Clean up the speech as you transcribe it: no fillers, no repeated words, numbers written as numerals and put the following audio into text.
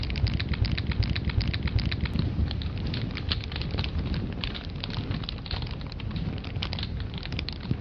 (no speech)